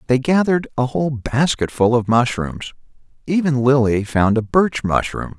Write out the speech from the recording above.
They gathered a whole basketful of mushrooms. Even Lily found a birch mushroom.